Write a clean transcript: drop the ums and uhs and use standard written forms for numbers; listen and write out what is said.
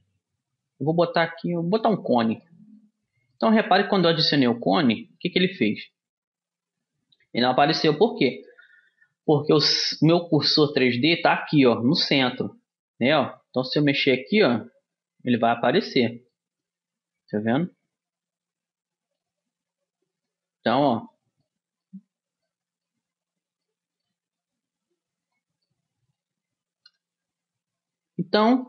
Eu vou botar aqui, vou botar um cone. Então repare que quando eu adicionei o cone, o que ele fez? Ele não apareceu, por quê? Porque o meu cursor 3D está aqui, ó, no centro. Né, ó? Então se eu mexer aqui, ó, ele vai aparecer. Tá vendo? Então, ó. Então,